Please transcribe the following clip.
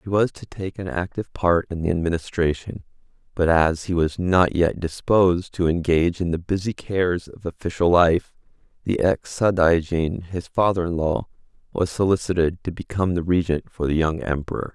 He was to take an active part in the administration, but as he was not yet disposed to engage in the busy cares of official life, the ex-Sadaijin, his father-in-law, was solicited to become the regent for the young emperor.